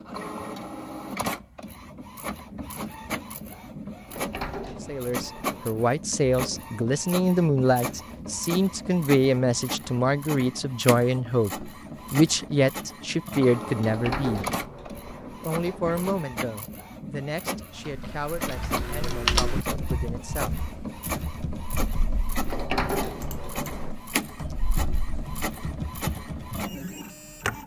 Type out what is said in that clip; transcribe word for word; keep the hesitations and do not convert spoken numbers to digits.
Sailors, her white sails glistening in the moonlight, seemed to convey a message to Marguerite of joy and hope, which yet she feared could never be. Only for a moment, though. The next, she had cowered like some animal bubbled up within itself.